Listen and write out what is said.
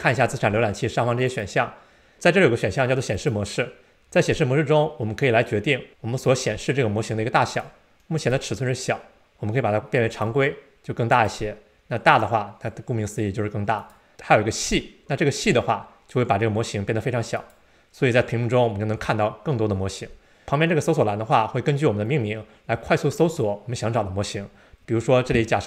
看一下资产浏览器上方这些选项，在这里有个选项叫做显示模式。在显示模式中，我们可以来决定我们所显示这个模型的一个大小。目前的尺寸是小，我们可以把它变为常规，就更大一些。那大的话，它顾名思义就是更大。还有一个细，那这个细的话就会把这个模型变得非常小，所以在屏幕中我们就能看到更多的模型。旁边这个搜索栏的话，会根据我们的命名来快速搜索我们想找的模型。比如说这里假设